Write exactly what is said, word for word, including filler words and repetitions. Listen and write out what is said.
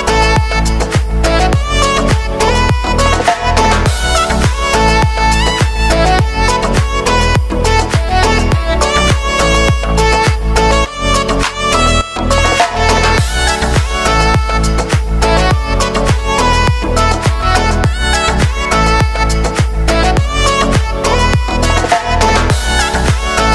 (no speech)